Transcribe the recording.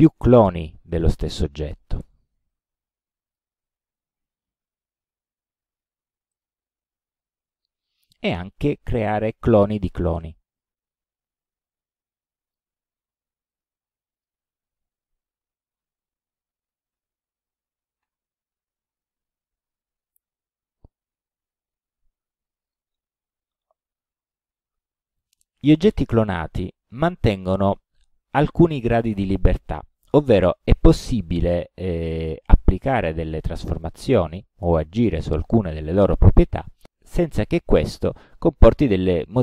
più cloni dello stesso oggetto. E anche creare cloni di cloni. Gli oggetti clonati mantengono alcuni gradi di libertà, ovvero è possibile applicare delle trasformazioni o agire su alcune delle loro proprietà senza che questo comporti delle